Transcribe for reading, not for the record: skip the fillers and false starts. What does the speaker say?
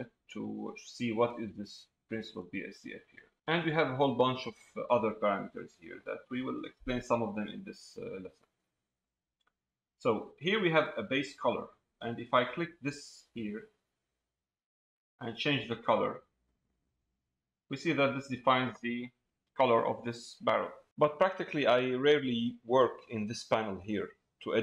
to see what is this principal BSDF here. And we have a whole bunch of other parameters here that we will explain some of them in this lesson. So here we have a base color, and if I click this here and change the color, we see that this defines the color of this barrel. But practically I rarely work in this panel here to edit